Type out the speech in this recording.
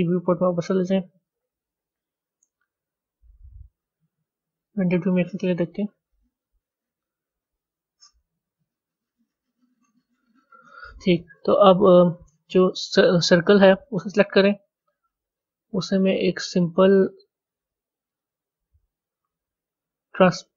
View पोर्टमा वापस चले जाएं, रेंडर व्यू में के लिए देखते हैं। ठीक, तो अब जो सर्कल है उसे सिलेक्ट करें, उसे मैं एक सिंपल